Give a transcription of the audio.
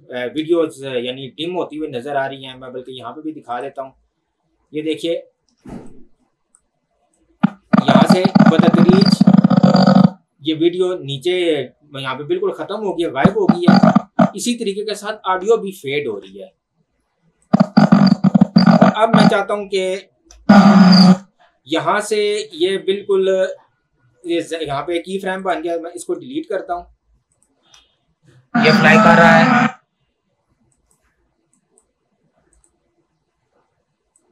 Videos यानी dim होती हुई नज़र आ रही हैं। मैं बल्कि यहाँ पे भी दिखा देता हूँ। ये देखिए, यहाँ से बतदरीज ये वीडियो नीचे यहाँ पे बिल्कुल ख़त्म हो गई है, गायब हो गई है। इसी तरीके के साथ ऑडियो भी फेड हो रही है। अब मैं चाहता हूँ कि यहाँ से ये बिल्कुल यहाँ पे की फ्रेम बन गया, मैं इसको डिलीट करता हूँ। ये फ्लाई कर रहा है।